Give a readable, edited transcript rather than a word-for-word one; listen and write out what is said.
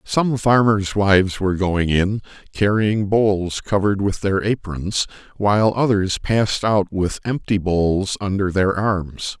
Some farmers' wives were going in, carrying bowls covered with their aprons, while others passed out with empty bowls under their arms.